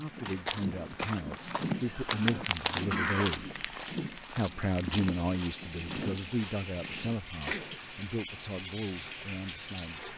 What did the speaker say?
After we cleaned out the house, we put the milk into the little barrels. How proud Jim and I used to be, because we dug out the cellar part and built the sod walls around the slugs.